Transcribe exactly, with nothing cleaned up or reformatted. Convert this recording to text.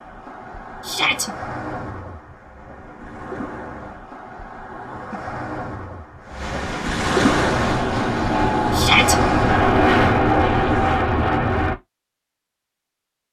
Shit! Shit!